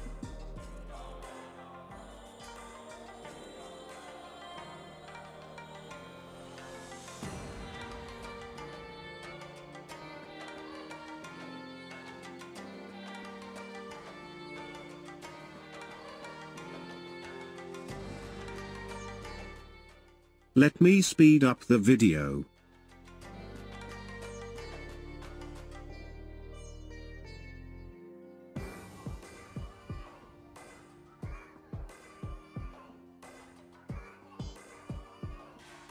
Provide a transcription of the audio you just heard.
Let me speed up the video.